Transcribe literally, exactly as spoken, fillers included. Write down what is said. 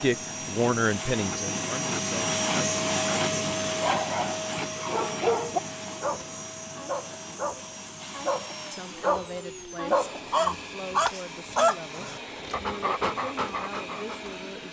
kick Warner and Pennington. Some elevated place and flow toward the sea level. Nearly every mile of this river is